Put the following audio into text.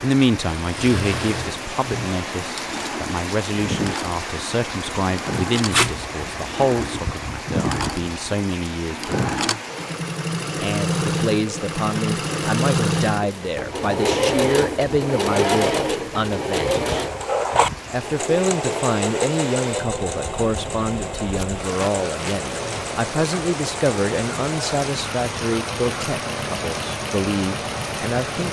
In the meantime, I do here give this public notice that my resolutions are to circumscribe within this discourse the whole soccer matter I have been so many years behind. And if it blazed upon me, I might have died there by the sheer ebbing of my will, unavenged. After failing to find any young couple that corresponded to young Viral and Yeti, I presently discovered an unsatisfactory quartet of couples, believe, and I think